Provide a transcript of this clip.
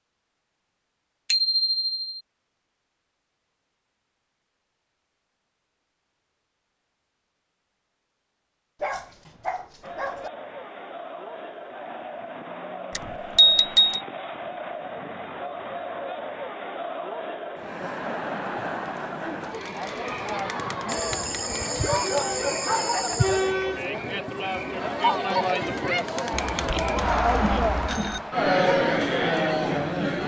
(no speech)